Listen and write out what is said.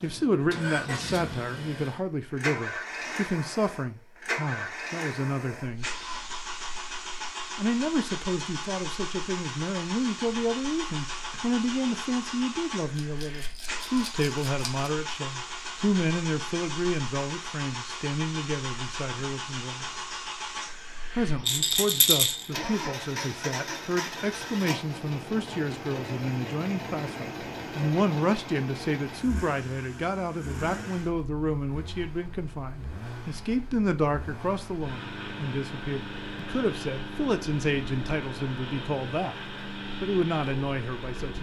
If Sue had written that in satire, he could hardly forgive her. Freaking suffering. Ah, that was another thing. And I never supposed you thought of such a thing as marrying me until the other evening, when I began to fancy you did love me a little. Sue's table had a moderate show. 2 men in their filigree and velvet frames standing together beside her looking glass. Presently, towards dusk, the pupils, as they sat, heard exclamations from the first-year's girls in an adjoining classroom, and one rushed in to say that Sue Bridehead had got out of the back window of the room in which she had been confined, escaped in the dark across the lawn, and disappeared. He could have said, Phillinson's age entitles him to be called that, but he would not annoy her by such